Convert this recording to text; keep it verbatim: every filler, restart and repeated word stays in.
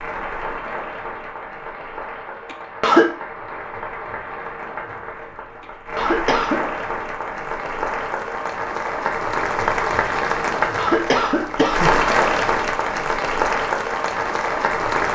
(no speech)